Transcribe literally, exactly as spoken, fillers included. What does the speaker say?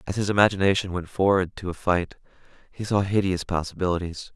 As his imagination went forward to a fight, he saw hideous possibilities.